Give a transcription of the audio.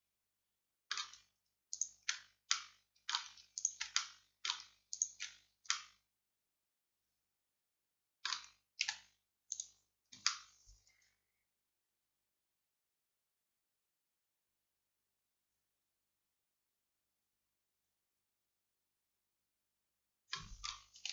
(no speech)